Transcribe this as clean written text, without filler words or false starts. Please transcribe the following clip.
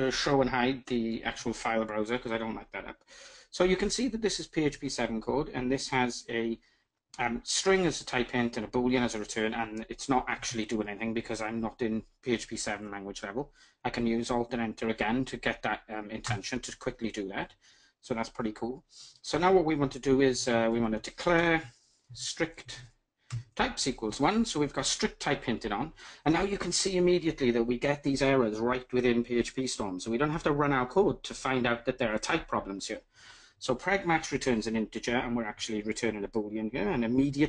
show and hide the actual file browser because I don't like that up. So you can see that this is PHP 7 code, and this has a string as a type int and a boolean as a return, and it's not actually doing anything because I'm not in PHP 7 language level. I can use Alt and Enter again to get that intention to quickly do that. So that's pretty cool. So now what we want to do is we want to declare strict types equals 1. So we've got strict type hinted on, and now you can see immediately that we get these errors right within PHP Storm. So we don't have to run our code to find out that there are type problems here. So preg max returns an integer, and we're actually returning a boolean here, and immediately